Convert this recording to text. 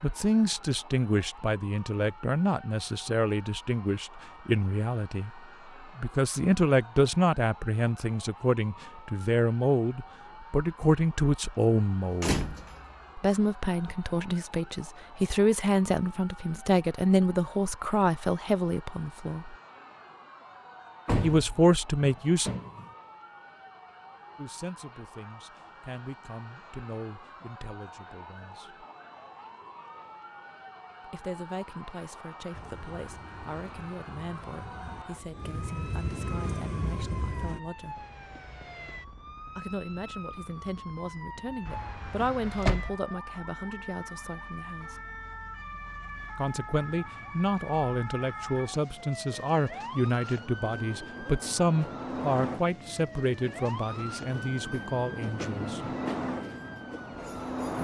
The things distinguished by the intellect are not necessarily distinguished in reality, because the intellect does not apprehend things according to their mode, but according to its own mode. Spasm of pain contorted his features. He threw his hands out in front of him, staggered, and then with a hoarse cry fell heavily upon the floor. He was forced to make use of through sensible things can we come to know intelligible ones. If there's a vacant place for a chief of the police, I reckon you're the man for it, he said, gazing with undisguised admiration at my fellow lodger. I could not imagine what his intention was in returning there, but I went on and pulled up my cab 100 yards or so from the house. Consequently, not all intellectual substances are united to bodies, but some are quite separated from bodies, and these we call angels.